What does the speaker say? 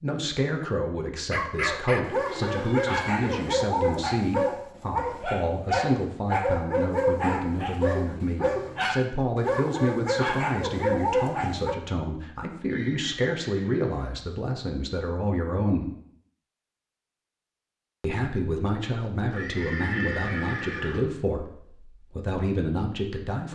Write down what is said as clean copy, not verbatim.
No scarecrow would accept this coat. Such boots as these you seldom see. Paul, a single 5-pound note would make another man of me. Said Paul, it fills me with surprise to hear you talk in such a tone. I fear you scarcely realize the blessings that are all your own. Be happy with my child married to a man without an object to live for, without even an object to die for.